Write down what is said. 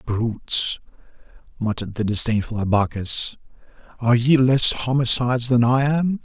brutes," muttered the disdainful Hibacchus. "Are ye less homicides than I am?